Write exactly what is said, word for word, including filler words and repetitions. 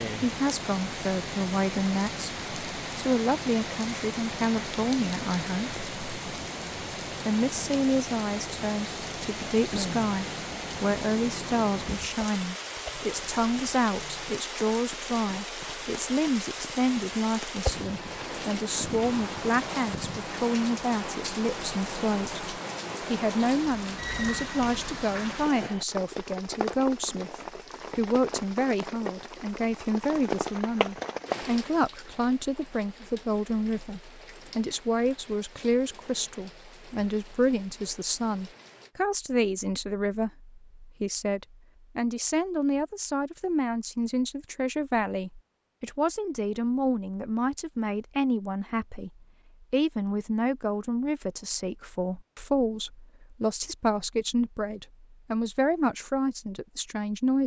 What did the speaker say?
He has gone further away than that, to a lovelier country than California, I hope." And Miss Celia's eyes turned to the deep sky, where early stars were shining. Its tongue was out, its jaws dry, its limbs extended lifelessly, and a swarm of black ants were crawling about its lips and throat. He had no money, and was obliged to go and hire himself again to the goldsmith, who worked him very hard and gave him very little money. And Gluck climbed to the brink of the Golden River, and its waves were as clear as crystal and as brilliant as the sun. "Cast these into the river," he said, "and descend on the other side of the mountains into the Treasure Valley." It was indeed a morning that might have made any one happy, even with no Golden River to seek for. Falls lost his basket and bread, and was very much frightened at the strange noises.